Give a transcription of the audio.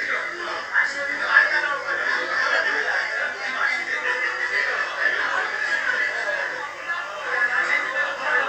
(no speech)